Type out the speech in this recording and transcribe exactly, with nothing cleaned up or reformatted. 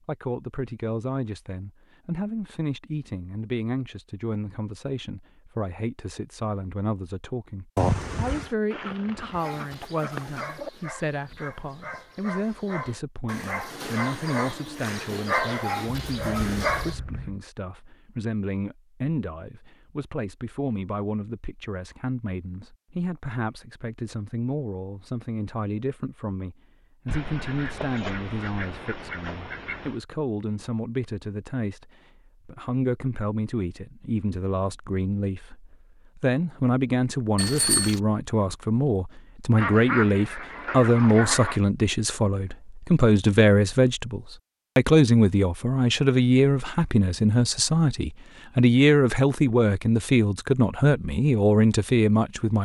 I caught the pretty girl's eye just then, and having finished eating and being anxious to join the conversation, for I hate to sit silent when others are talking. I was very intolerant, wasn't I? He said after a pause. It was therefore a disappointment when nothing more substantial than a plate of whitey green, crisp-looking stuff resembling endive was placed before me by one of the picturesque handmaidens. He had perhaps expected something more, or something entirely different from me, as he continued standing with his eyes fixed on me. It was cold and somewhat bitter to the taste, but hunger compelled me to eat it, even to the last green leaf. Then, when I began to wonder if it would be right to ask for more, to my great relief, other more succulent dishes followed, composed of various vegetables. By closing with the offer, I should have a year of happiness in her society, and a year of healthy work in the fields could not hurt me or interfere much with my